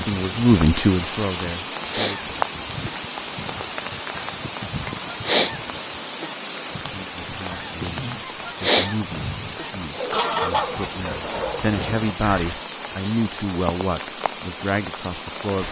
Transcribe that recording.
was moving to and fro there. Then a heavy body, I knew too well what, was dragged across the floor of